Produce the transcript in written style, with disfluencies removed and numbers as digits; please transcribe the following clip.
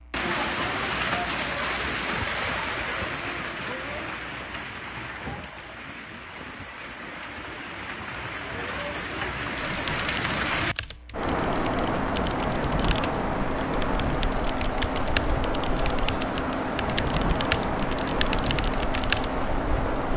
(no speech)